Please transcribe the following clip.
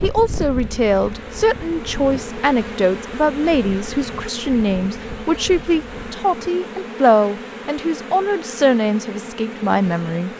He also retailed certain choice anecdotes about ladies whose Christian names were chiefly Totty and Flo, and whose honored surnames have escaped my memory.